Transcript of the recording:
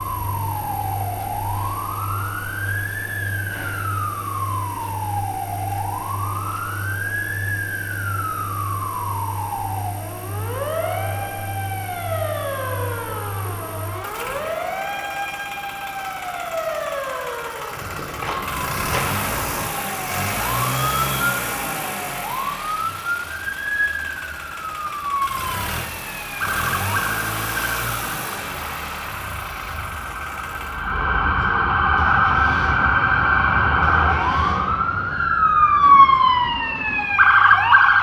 (no speech)